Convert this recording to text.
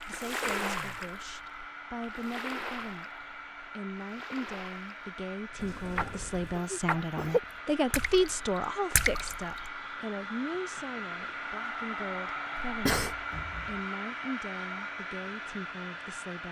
The safe was published by a benevolent government. And night and day, the gay tinkle of the sleigh bells sounded on it. They got the feed store all fixed up, and a new sign on it, black and gold, government. And night and day, the gay tinkle of the sleigh bells.